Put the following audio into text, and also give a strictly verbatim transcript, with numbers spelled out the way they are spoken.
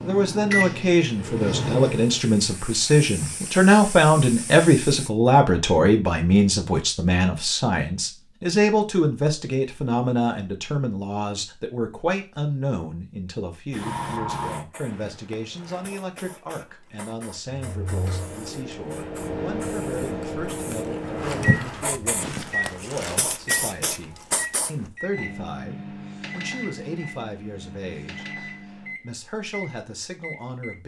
There was then no occasion for those delicate instruments of precision, which are now found in every physical laboratory by means of which the man of science is able to investigate phenomena and determine laws that were quite unknown until a few years ago. For investigations on the electric arc and on the sand ripples of the seashore, one perverted the first medal awarded to a woman by the Royal Society. In thirty-five, when she was eighty-five years of age, Miss Herschel had the signal honor of